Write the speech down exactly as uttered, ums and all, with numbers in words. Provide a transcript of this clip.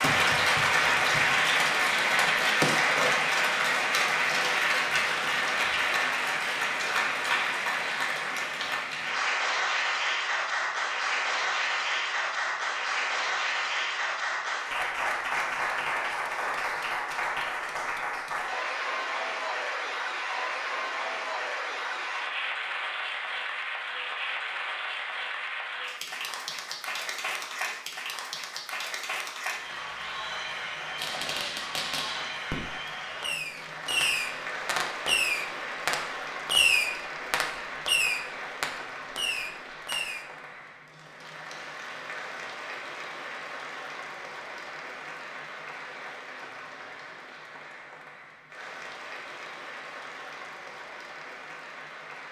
(no speech)